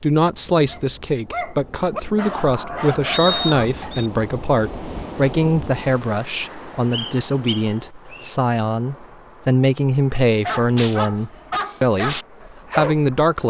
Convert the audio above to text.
Do not slice this cake, but cut through the crust with a sharp knife and break apart. Breaking the hairbrush on the disobedient scion, then making him pay for a new one. Belly, having the dark